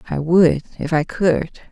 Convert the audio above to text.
I would if I could.